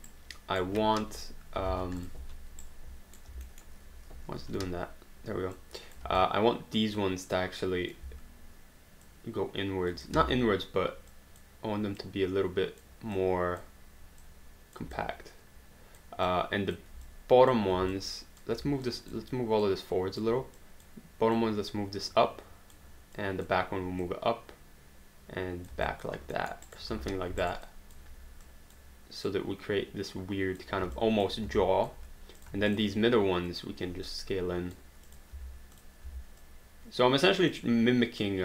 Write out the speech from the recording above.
I want, what's doing that? There we go. I want these ones to actually go inwards. Not inwards, but I want them to be a little bit more compact. And the bottom ones, let's move all of this forwards a little. Bottom ones, let's move this up, and the back one will move it up and back like that, or something like that, so that we create this weird kind of almost jaw. And then these middle ones we can just scale in. So I'm essentially mimicking